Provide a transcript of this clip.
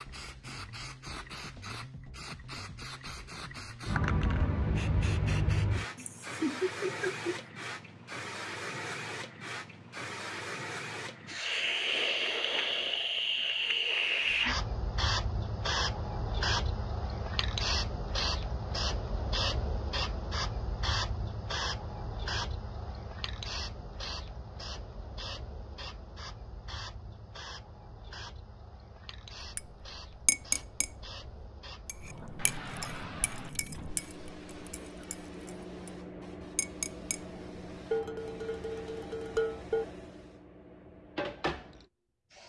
(no speech)